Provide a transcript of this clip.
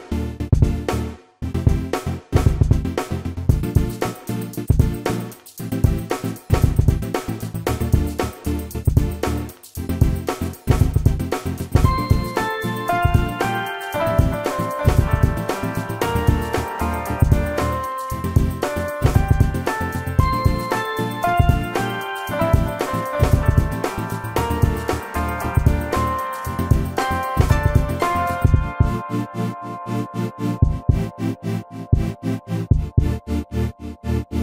(no speech)